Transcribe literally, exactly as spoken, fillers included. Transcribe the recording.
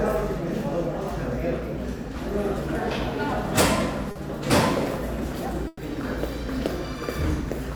(no speech)